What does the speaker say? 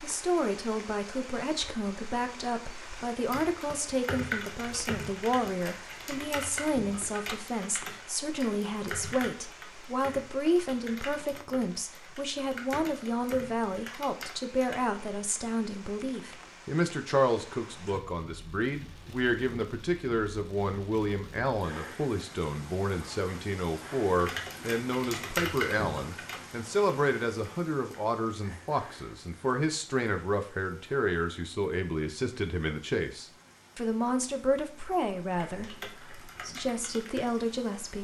The story told by Cooper Edgecombe, backed up by the articles taken from the person of the warrior whom he had slain in self-defense, certainly had its weight, while the brief and imperfect glimpse which he had won of yonder valley helped to bear out that astounding belief. In Mr. Charles Cook's book on this breed, we are given the particulars of one William Allen of Holystone, born in 1704 and known as Piper Allen, and celebrated as a hunter of otters and foxes, and for his strain of rough-haired terriers who so ably assisted him in the chase. For the monster bird of prey, rather, suggested the elder Gillespie.